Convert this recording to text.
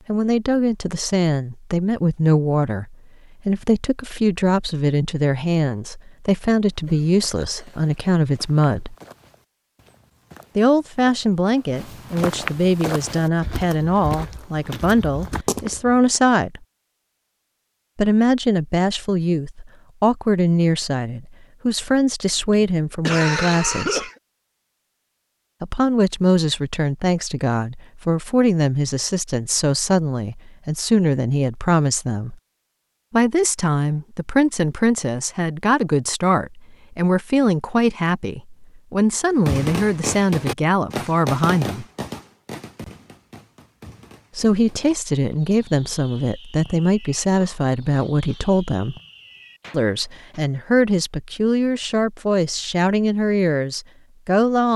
And when they dug into the sand, they met with no water, and if they took a few drops of it into their hands, they found it to be useless on account of its mud. The old-fashioned blanket, in which the baby was done up head and all, like a bundle, is thrown aside. But imagine a bashful youth, awkward and nearsighted, whose friends dissuade him from wearing glasses. Upon which Moses returned thanks to God for affording them his assistance so suddenly and sooner than he had promised them. By this time, the prince and princess had got a good start and were feeling quite happy, when suddenly they heard the sound of a gallop far behind them. So he tasted it and gave them some of it, that they might be satisfied about what he told them, and heard his peculiar sharp voice shouting in her ears, "Go long!"